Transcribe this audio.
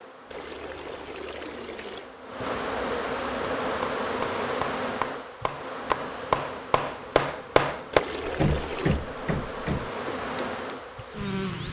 (no speech)